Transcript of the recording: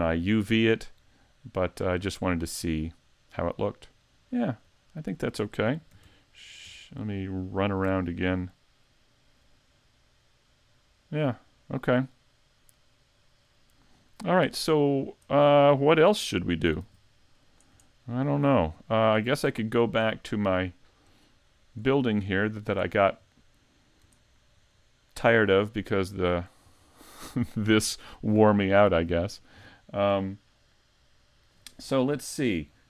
UV it, but I just wanted to see how it looked. Yeah, I think that's okay. Let me run around again. Yeah, okay. All right, so what else should we do? I don't know. I guess I could go back to my building here that I got tired of because this wore me out, I guess. So let's see.